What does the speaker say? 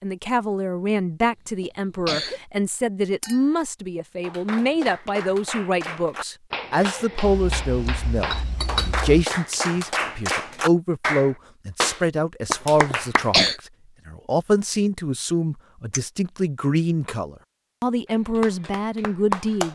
and the cavalier ran back to the emperor and said that it must be a fable made up by those who write books. As the polar snows melt, adjacent seas appear to overflow and spread out as far as the tropics, and are often seen to assume a distinctly green color. All the emperor's bad and good deeds